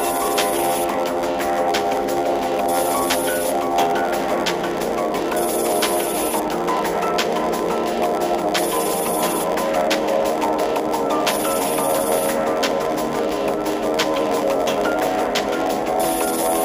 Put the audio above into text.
(no speech)